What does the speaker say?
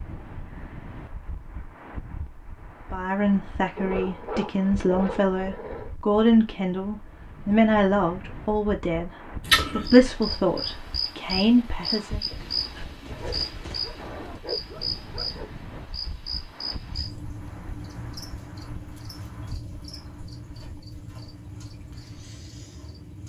Byron, Thackeray, Dickens, Longfellow, Gordon, Kendall, the men I loved, all were dead. With blissful thought, Cain, Patterson.